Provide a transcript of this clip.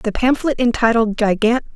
The pamphlet entitled Gigant